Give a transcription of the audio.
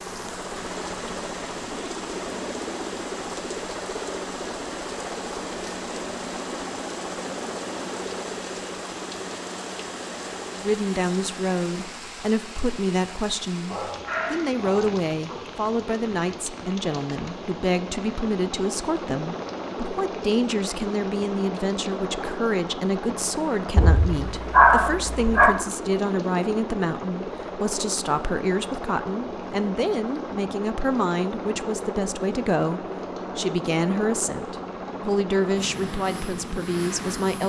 Ridden down this road, and have put me that question. Then they rode away, followed by the knights and gentlemen, who begged to be permitted to escort them. But what dangers can there be in the adventure which courage and a good sword cannot meet? The first thing the princess did on arriving at the mountain was to stop her ears with cotton, and then, making up her mind which was the best way to go, she began her ascent. Holy Dervish, replied Prince Perviz, was my